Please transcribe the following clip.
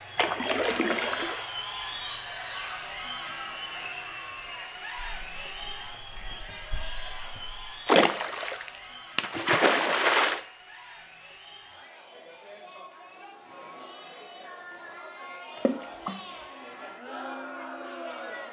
(no speech)